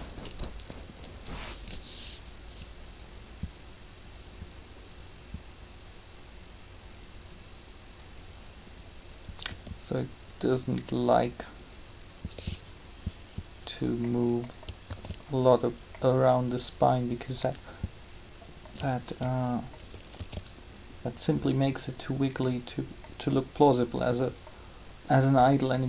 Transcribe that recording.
So it doesn't like to move a lot around the spine, because that simply makes it too wiggly to look plausible as an idle animation.